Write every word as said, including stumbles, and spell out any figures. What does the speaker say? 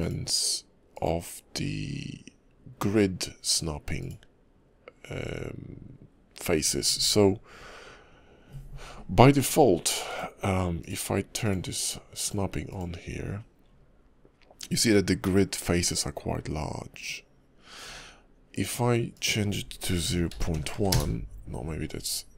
of the grid snapping um, faces. So by default, um, if I turn this snapping on here, you see that the grid faces are quite large. If I change it to zero point one, no, maybe that's